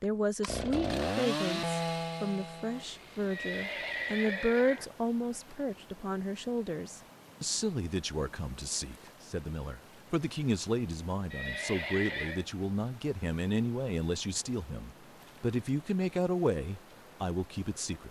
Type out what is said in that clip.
There was a sweet fragrance from the fresh verdure, and the birds almost perched upon her shoulders. "Silly that you are come to seek," said the miller, "for the king has laid his mind on him so greatly that you will not get him in any way unless you steal him. But if you can make out a way, I will keep it secret."